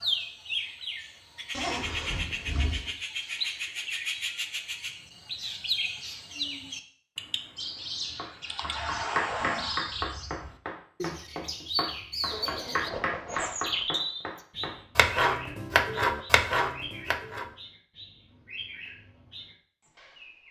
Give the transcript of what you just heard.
(no speech)